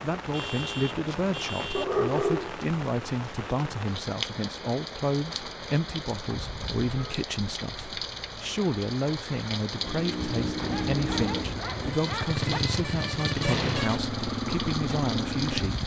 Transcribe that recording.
That goldfinch lived at a bird shop, and offered in writing to barter himself against old clothes, empty bottles, or even kitchen stuff. Surely a low thing and a depraved taste in any finch. The dog's custom to sit outside the public house, keeping his eye on a few sheep,